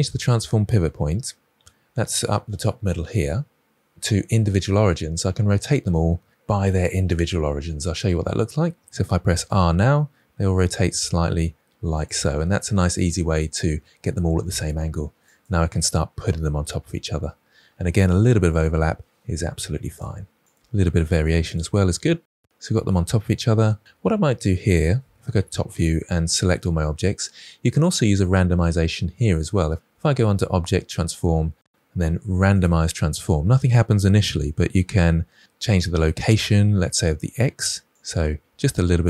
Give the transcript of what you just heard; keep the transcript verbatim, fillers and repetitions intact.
the transform pivot point, that's up the top middle here, to individual origins. I can rotate them all by their individual origins. I'll show you what that looks like. So if I press R now, they will rotate slightly like so, and that's a nice easy way to get them all at the same angle. Now I can start putting them on top of each other. And again, a little bit of overlap is absolutely fine. A little bit of variation as well is good. So we've got them on top of each other. What I might do here, if I go to top view and select all my objects, you can also use a randomization here as well. If I go under object transform and then randomize transform, nothing happens initially, but you can change the location, let's say of the X. So just a little bit